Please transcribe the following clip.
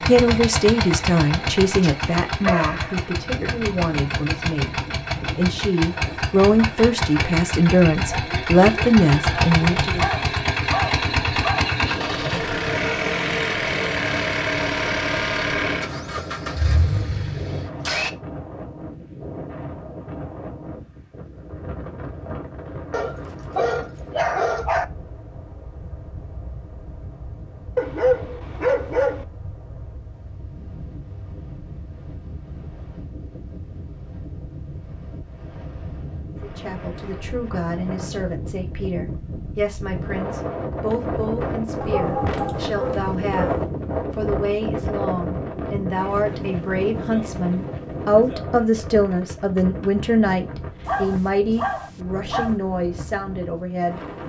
He had overstayed his time chasing a fat moth he particularly wanted for his mate, and she, growing thirsty past endurance, left the nest and went to the chapel to the true God and his servant St. Peter. Yes, my prince, both bow and spear shalt thou have, for the way is long, and thou art a brave huntsman. Out of the stillness of the winter night, a mighty rushing noise sounded overhead.